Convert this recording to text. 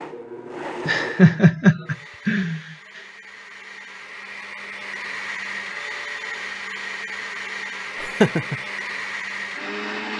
(no speech)